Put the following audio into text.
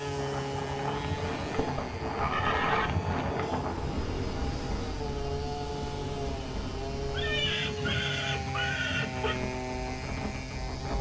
(no speech)